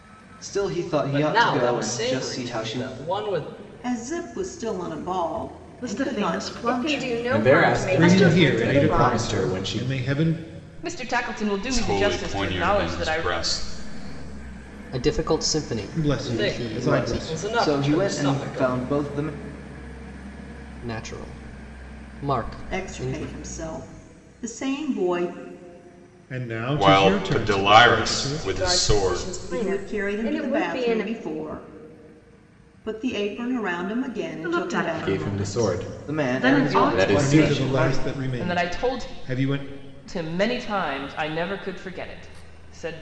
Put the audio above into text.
Still, he thought he ought to go and just see how she... As Zip was still on a ball, was the famous plum tree. And there asked Three here, ready to promise her when she... May heaven... Mr. Tackleton will do me the justice to acknowledge that I... A difficult symphony. Bless you. So he went and found both of them. Natural. Mark. Extricate himself. The same boy. And now while Pedalyrus with his sword. He would carry him to the bathroom before. Put the apron around him again and took him back. Gave him the sword. The man. That is to the last that remained. And that I told him many times I never could forget it. Said